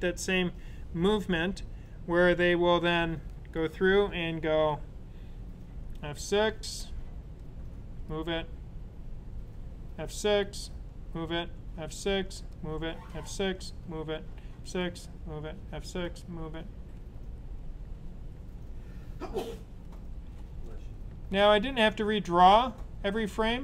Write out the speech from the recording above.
that same movement, where they will then go through and go F6, move it, F6, move it, F6, move it, F6, move it, F6, move it, F6, move it. Now I didn't have to redraw every frame.